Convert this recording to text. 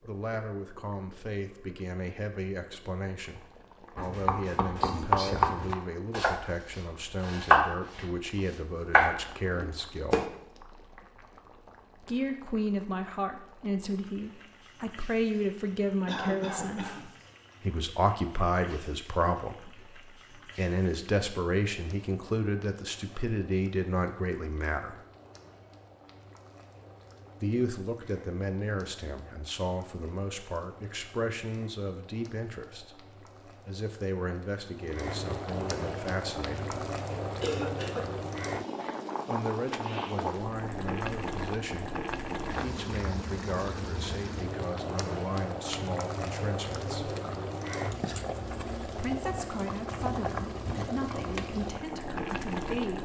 The latter, with calm faith, began a heavy explanation. Although he had been compelled to leave a little protection of stones and dirt to which he had devoted much care and skill. Dear Queen of my heart, answered he, I pray you to forgive my carelessness. He was occupied with his problem, and in his desperation he concluded that the stupidity did not greatly matter. The youth looked at the men nearest him and saw, for the most part, expressions of deep interest, as if they were investigating something that had fascinated them. When the regiment was aligned in another position, each man's regard for his safety caused another line of small entrenchments. Princess cried out suddenly that nothing would content her but to invade